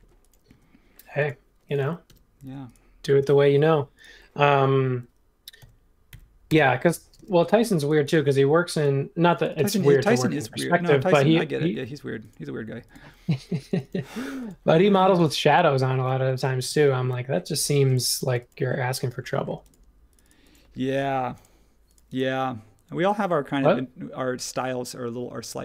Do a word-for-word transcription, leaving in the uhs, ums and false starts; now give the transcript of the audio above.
Hey, you know, yeah, do it the way you know. Um, yeah, because well, Tyson's weird too because he works in not that it's Tyson, weird. Tyson is weird. No, Tyson, but he, I get it. He, yeah, he's weird. He's a weird guy. But he models with shadows on a lot of times too. I'm like, that just seems like you're asking for trouble. Yeah, yeah. We all have our kind what? of our styles, or a little, our slight.